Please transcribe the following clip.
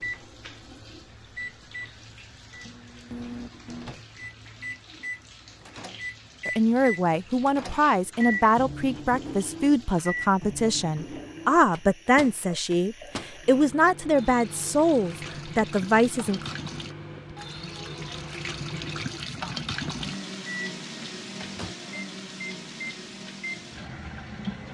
In Uruguay who won a prize in a Battle Creek breakfast food puzzle competition. Ah, but then, says she, it was not to their bad souls that the vices and